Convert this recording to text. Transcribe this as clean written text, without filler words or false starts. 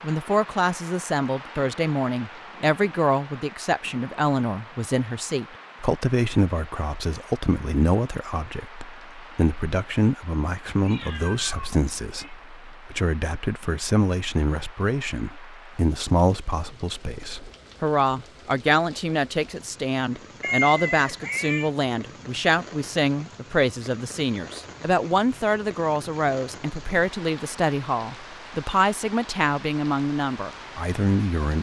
When the 4 classes assembled Thursday morning, every girl, with the exception of Eleanor, was in her seat. Cultivation of our crops is ultimately no other object than the production of a maximum of those substances which are adapted for assimilation and respiration in the smallest possible space. Hurrah! Our gallant team now takes its stand, and all the baskets soon will land. We shout, we sing the praises of the seniors. About 1/3 of the girls arose and prepared to leave the study hall, the Pi Sigma Tau being among the number. Either in the urine